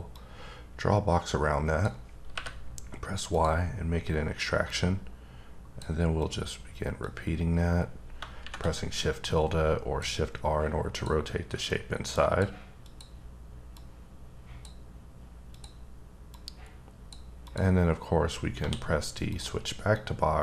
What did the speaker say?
Draw a box around that, press Y and make it an extraction, and then we'll just begin repeating that, pressing Shift tilde or Shift R in order to rotate the shape inside. And then of course we can press D, switch back to box,